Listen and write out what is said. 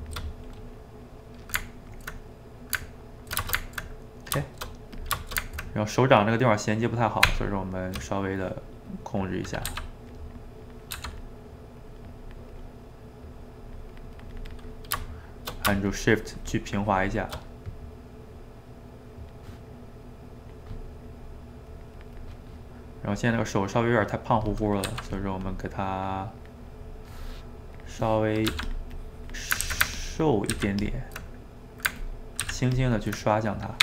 OK， 然后手掌这个地方衔接不太好，所以说我们稍微的控制一下。按住 Shift 去平滑一下。然后现在这个手稍微有点太胖乎乎了，所以说我们给它稍微瘦一点点，轻轻的去刷向它。